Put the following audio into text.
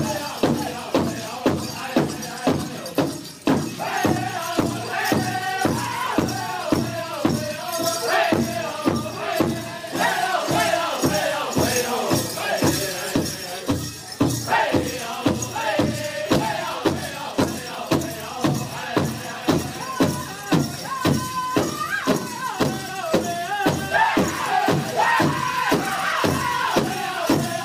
(no speech)